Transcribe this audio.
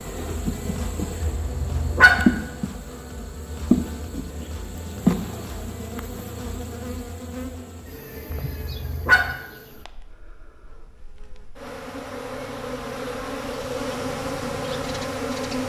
(no speech)